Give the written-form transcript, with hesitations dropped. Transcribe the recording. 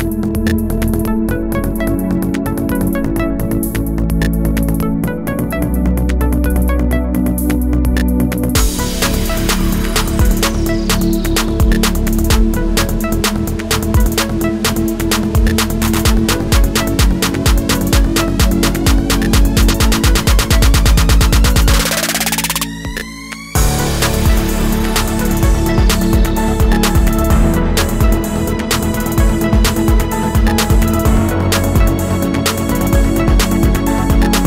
(no speech)